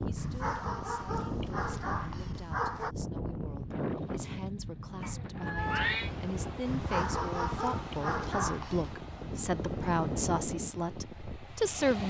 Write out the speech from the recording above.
He stood on a salty hillside and looked out at the snowy world. His hands were clasped behind him, and his thin face wore a thoughtful, puzzled look. Said the proud, saucy slut, "To serve